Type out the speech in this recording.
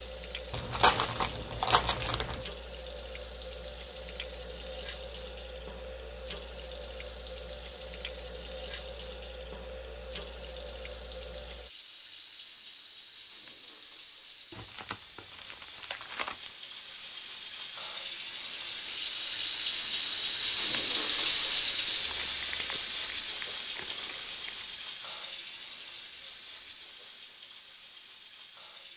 (no speech)